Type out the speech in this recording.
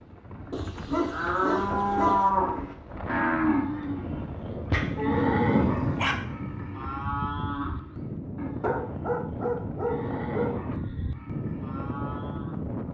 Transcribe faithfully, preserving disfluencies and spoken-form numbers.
(no speech)